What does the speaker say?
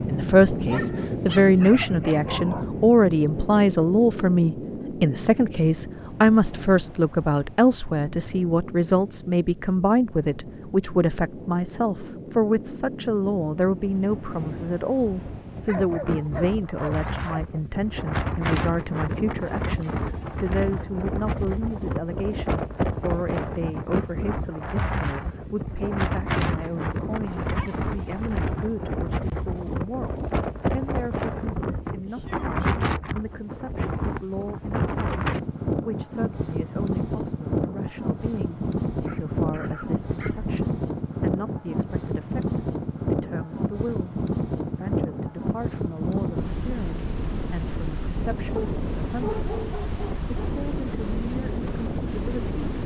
In the first case, the very notion of the action already implies a law for me. In the second case, I must first look about elsewhere to see what results may be combined with it, which would affect myself. For with such a law there would be no promises at all, since it would be in vain to allege my intention in regard to my future actions to those who would not believe this allegation, or if they over-hastily did so, would pay me back in my own coin the preeminent good which they call moral, and therefore consists in nothing else than the conception of law in itself, which certainly is only possible in a rational being, so far as this conception, and not the expected effect, determines the will, ventures to depart from the laws of experience, and from the perception of the senses. It falls into mere inconceivability